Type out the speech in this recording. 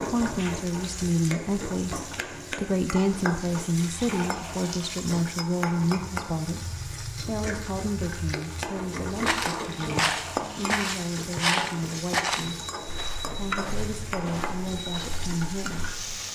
Cornplanter used to meet in Oakley, the great dancing place in the city before District Marshal William Nichols bought it. They always called him Big Hand. There was a lunch festival, and he was always there making the white tea. All the greatest fiddle and no jacket came here.